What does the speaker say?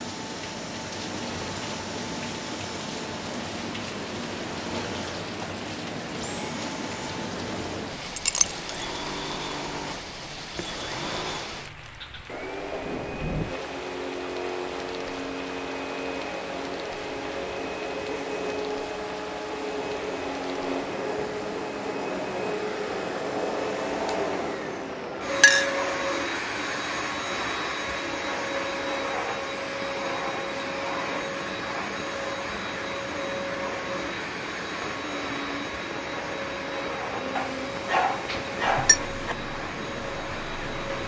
(no speech)